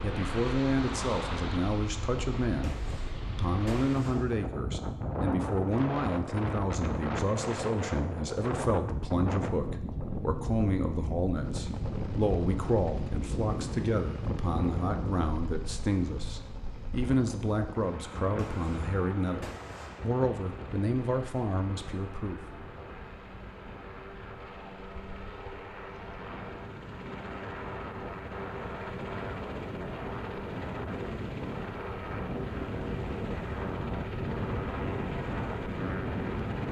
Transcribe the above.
Yet before the land itself has acknowledged touch of man, upon 1 in 100 acres, and before 1 mile in 10,000 of the exhaustless ocean has ever felt the plunge of hook, or combing of the haul nets, lo, we crawl in flocks together upon the hot ground that stings us, even as the black grubs crowd upon the harried nettle. Moreover, the name of our farm was pure proof.